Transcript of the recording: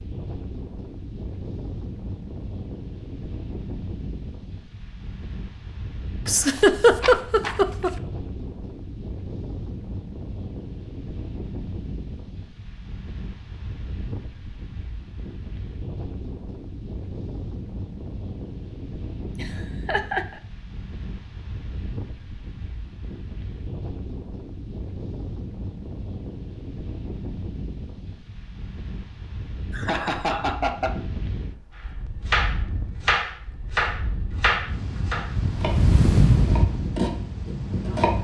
(no speech)